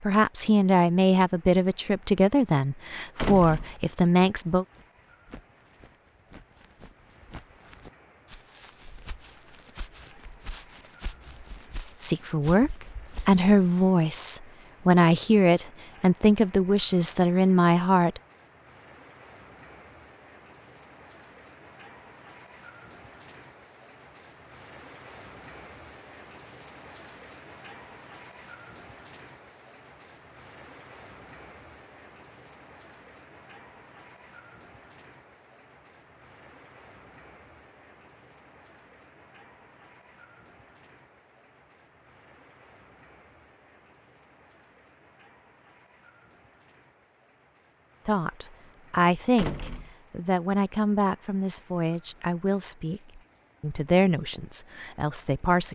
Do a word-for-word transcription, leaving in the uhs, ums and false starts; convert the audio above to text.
Perhaps he and I may have a bit of a trip together then, for if the Manx boat seek for work, and her voice, when I hear it and think of the wishes that are in my heart, thought, I think that when I come back from this voyage I will speak to their notions, else they parsec